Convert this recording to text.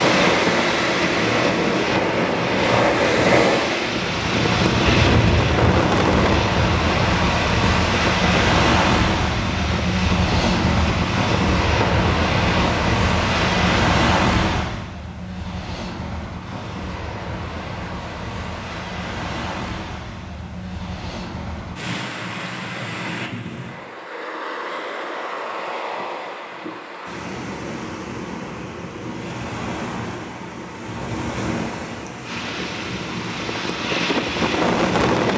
(no speech)